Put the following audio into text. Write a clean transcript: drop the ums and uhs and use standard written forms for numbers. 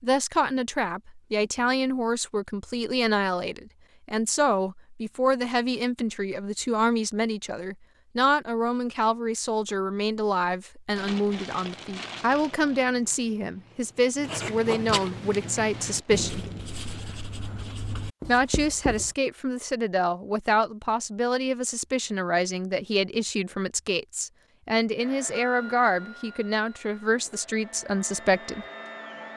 Thus caught in a trap, the Italian horse were completely annihilated, and so, before the heavy infantry of the two armies met each other, not a Roman cavalry soldier remained alive and unwounded on the field. I will come down and see him. His visits, were they known, would excite suspicion. Macius had escaped from the citadel without the possibility of a suspicion arising that he had issued from its gates, and in his Arab garb he could now traverse the streets unsuspected.